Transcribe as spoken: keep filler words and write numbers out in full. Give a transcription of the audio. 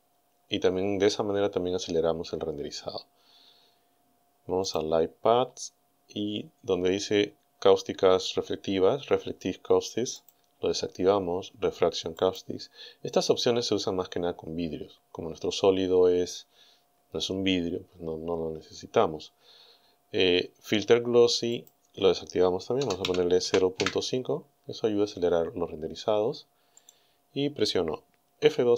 Y también de esa manera también aceleramos el renderizado. Vamos a Live Paths y donde dice cáusticas reflectivas, Reflective Caustics, lo desactivamos, Refraction Caustics. Estas opciones se usan más que nada con vidrios. Como nuestro sólido es, no es un vidrio, pues no, no lo necesitamos. Eh, Filter Glossy lo desactivamos también, vamos a ponerle cero punto cinco, eso ayuda a acelerar los renderizados. Y presiono F dos